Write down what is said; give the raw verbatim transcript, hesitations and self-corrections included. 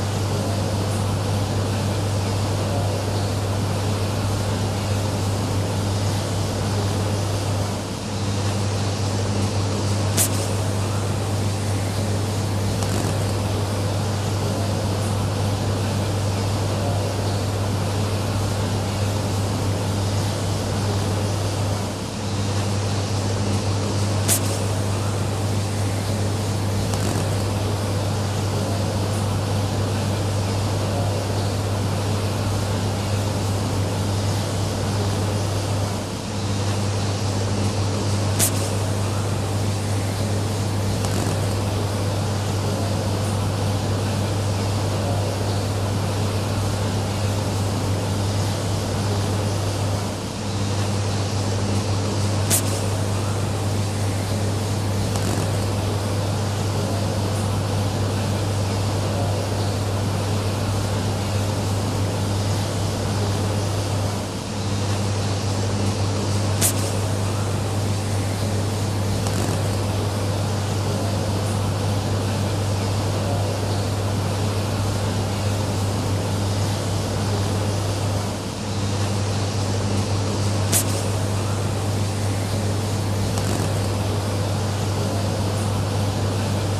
(no speech)